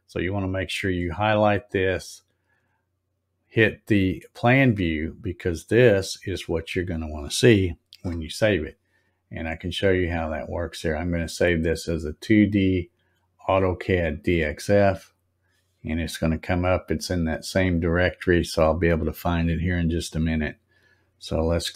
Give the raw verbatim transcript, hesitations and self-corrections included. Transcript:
So you want to make sure you highlight this, hit the plan view, because this is what you're going to want to see when you save it. And I can show you how that works there. I'm going to save this as a two D AutoCAD D X F, and it's going to come up. It's in that same directory, so I'll be able to find it here in just a minute. So let's